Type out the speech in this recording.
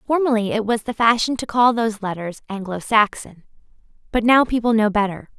Formerly, it was the fashion to call those letters Anglo-Saxon. But now people know better.